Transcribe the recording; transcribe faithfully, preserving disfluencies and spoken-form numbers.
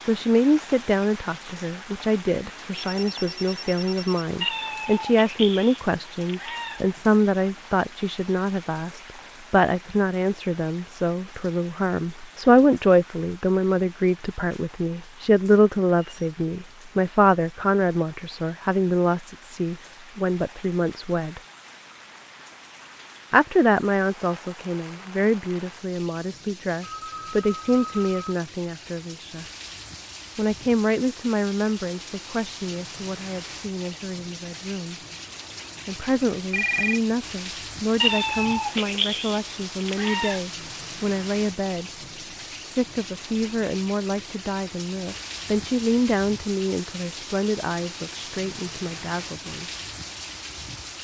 So she made me sit down and talk to her, which I did, for shyness was no failing of mine, and she asked me many questions, and some that I thought she should not have asked, but I could not answer them, so 'twere little harm. So I went joyfully, though my mother grieved to part with me. She had little to love save me, my father, Conrad Montresor, having been lost at sea when but three months wed. After that my aunts also came in, very beautifully and modestly dressed, but they seemed to me as nothing after Alicia. When I came rightly to my remembrance, they questioned me as to what I had seen and heard in the Red Room. And presently I knew nothing, nor did I come to my recollection for many a day, when I lay abed, sick of a fever and more like to die than live. Then she leaned down to me until her splendid eyes looked straight into my dazzled ones.